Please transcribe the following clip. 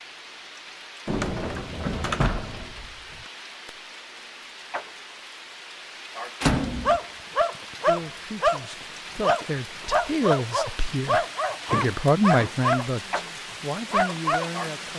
Little creatures felt their tails appear. I beg your pardon, my friend, but why then are you wearing that